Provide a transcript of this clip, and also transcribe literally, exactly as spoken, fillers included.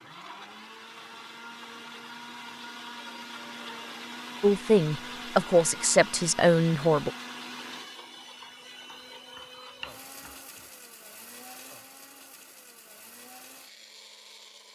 Whole thing, of course, except his own horrible.